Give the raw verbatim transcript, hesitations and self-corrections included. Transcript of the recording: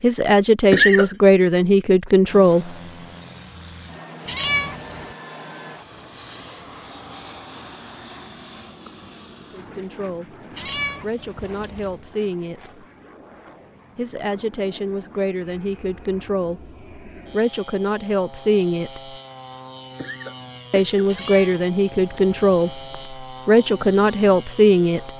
His agitation was greater than he could control. Control. Rachel could not help seeing it. His agitation was greater than he could control. Rachel could not help seeing it. His agitation was greater than he could control. Rachel could not help seeing it.